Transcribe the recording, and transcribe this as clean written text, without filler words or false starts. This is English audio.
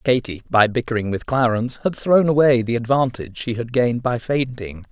Katie, by bickering with Clarence, had thrown away the advantage she had gained by fainting.